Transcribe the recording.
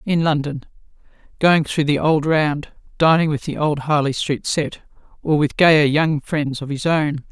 in London, going through the old round, dining with the old Harley Street set, or with gayer young friends of his own.